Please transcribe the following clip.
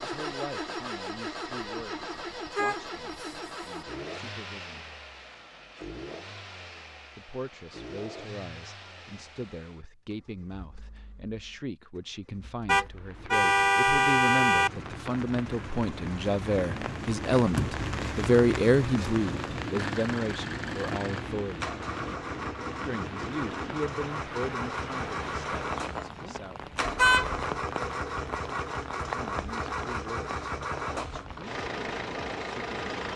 whole life hung on these 3 words: watchfulness and supervision. The portress raised her eyes and stood there with gaping mouth and a shriek which she confined to her throat. It will be remembered that the fundamental point in Javert, his element, the very air he breathed, was veneration for all authority. During his youth, he had been employed in the convent establishments of the South.